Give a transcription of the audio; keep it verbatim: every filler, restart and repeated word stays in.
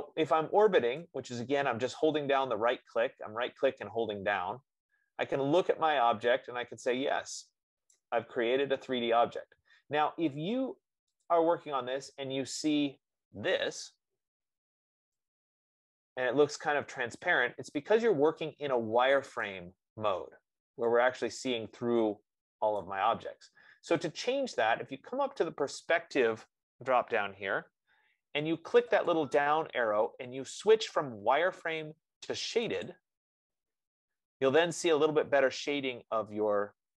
if I'm orbiting, which is again, I'm just holding down the right click, I'm right click and holding down, I can look at my object and I can say, yes, I've created a three D object. Now, if you are working on this and you see this, and it looks kind of transparent, it's because you're working in a wireframe mode where we're actually seeing through all of my objects. So to change that, if you come up to the perspective drop down here and you click that little down arrow and you switch from wireframe to shaded, you'll then see a little bit better shading of your